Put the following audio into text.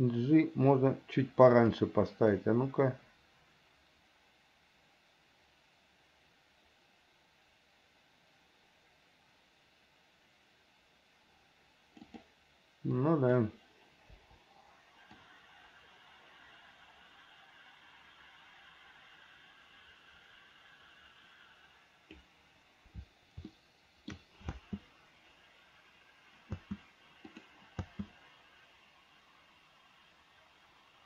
G можно чуть пораньше поставить. А ну-ка. Ну да.